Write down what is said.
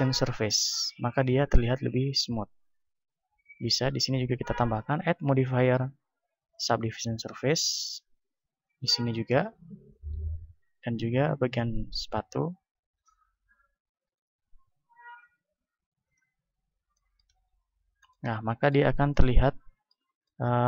dan surface, maka dia terlihat lebih smooth. Bisa di sini juga kita tambahkan add modifier subdivision surface di sini juga, dan juga bagian sepatu. Nah, maka dia akan terlihat